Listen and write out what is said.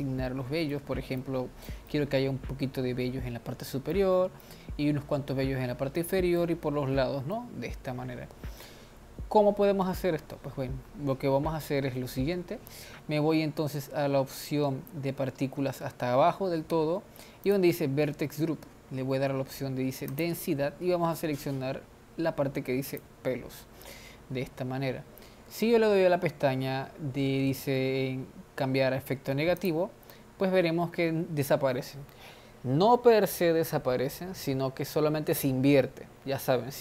asignar los vellos. Por ejemplo, quiero que haya un poquito de vellos en la parte superior y unos cuantos vellos en la parte inferior y por los lados, ¿no? De esta manera. ¿Cómo podemos hacer esto? Pues bueno, lo que vamos a hacer es lo siguiente. Me voy entonces a la opción de partículas hasta abajo del todo y donde dice Vertex Group, le voy a dar a la opción de dice densidad y vamos a seleccionar la parte que dice pelos. De esta manera. Si yo le doy a la pestaña de dice cambiar a efecto negativo, pues veremos que desaparecen. No per se desaparecen, sino que solamente se invierte. Ya saben,